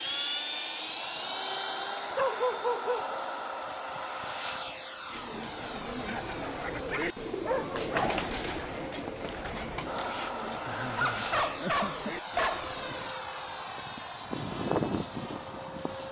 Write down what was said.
(no speech)